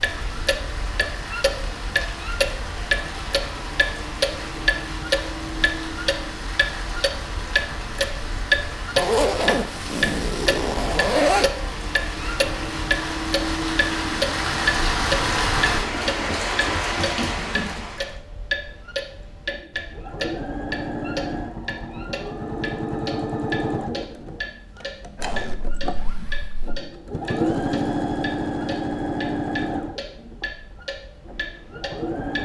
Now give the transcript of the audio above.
(no speech)